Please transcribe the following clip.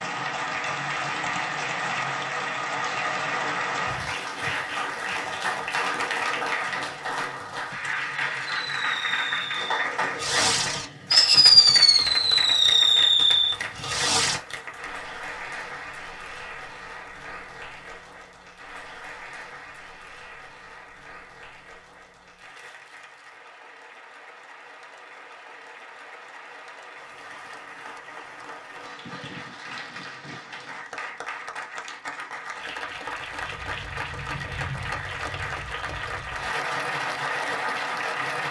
(no speech)